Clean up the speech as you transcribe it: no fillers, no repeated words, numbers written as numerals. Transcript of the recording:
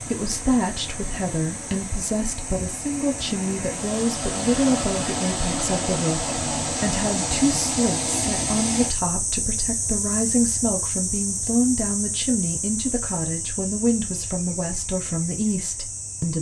It was thatched with heather and possessed but a single chimney that rose but little above the apex of the roof, and had 2 slits set on the top to protect the rising smoke from being blown down the chimney into the cottage when the wind was from the west or from the east.